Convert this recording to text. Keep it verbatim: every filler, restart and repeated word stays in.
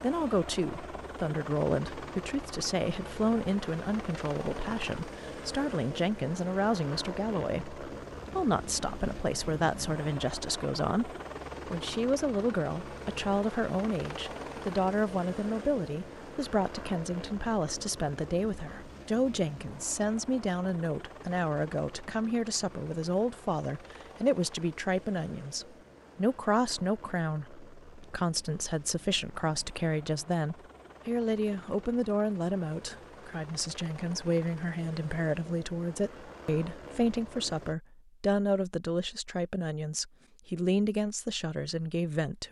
Then I'll go too, thundered Roland, who, truth to say, had flown into an uncontrollable passion, startling Jenkins and arousing Mister Galloway. I'll not stop in a place where that sort of injustice goes on. When she was a little girl, a child of her own age, the daughter of one of the nobility, was brought to Kensington Palace to spend the day with her. Joe Jenkins sends me down a note an hour ago to come here to supper with his old father, and it was to be tripe and onions. No cross, no crown. Constance had sufficient cross to carry just then. Here, Lydia, open the door and let him out, cried Missus Jenkins, waving her hand imperatively towards it. Aid, fainting for supper, done out of the delicious tripe and onions, he leaned against the shutters and gave vent to